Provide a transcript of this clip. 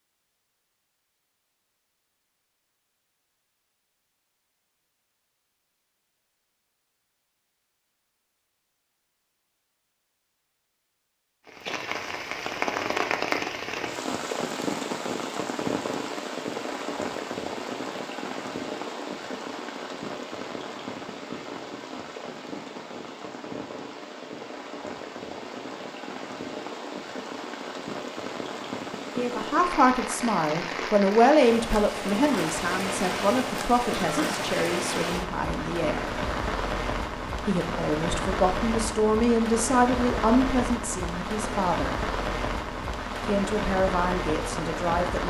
He gave a half-hearted smile when a well-aimed pellet from Henry's hand sent one of the prophetess's cherries swinging high in the air. He had almost forgotten the stormy and decidedly unpleasant scene with his father. He came to a pair of iron gates and a drive that